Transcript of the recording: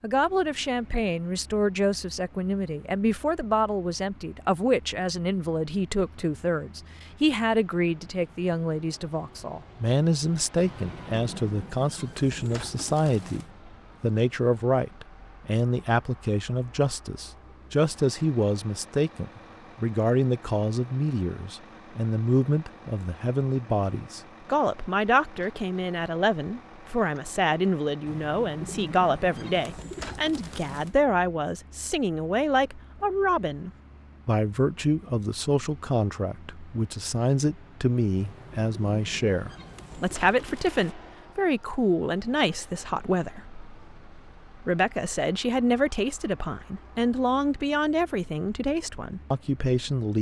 A goblet of champagne restored Joseph's equanimity, and before the bottle was emptied, of which, as an invalid, he took 2/3, he had agreed to take the young ladies to Vauxhall. Man is mistaken as to the constitution of society, the nature of right, and the application of justice, just as he was mistaken regarding the cause of meteors and the movement of the heavenly bodies. Gollop, my doctor, came in at 11, for I'm a sad invalid, you know, and see Gollop every day. And gad, there I was, singing away like a robin. By virtue of the social contract, which assigns it to me as my share. Let's have it for tiffin. Very cool and nice this hot weather. Rebecca said she had never tasted a pine, and longed beyond everything to taste one. Occupation